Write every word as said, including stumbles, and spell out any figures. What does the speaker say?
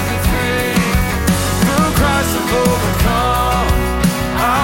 (no speech)